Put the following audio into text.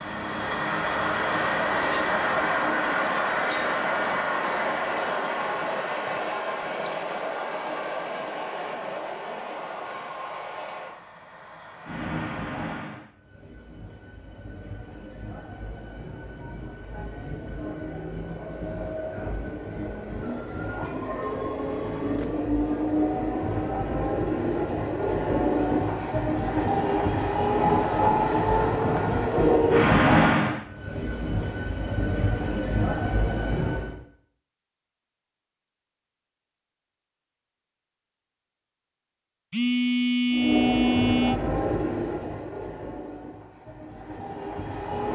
(no speech)